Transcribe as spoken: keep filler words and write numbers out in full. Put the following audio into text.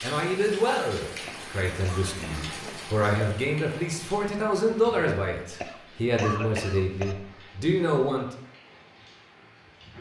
And I did well, cried Tandruski, for I have gained at least forty thousand dollars by it. He added more sedately, do you know want...